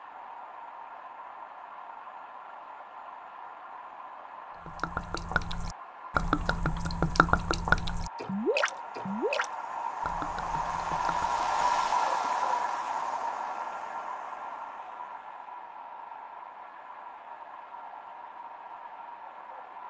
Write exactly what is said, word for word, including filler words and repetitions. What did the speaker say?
(no speech)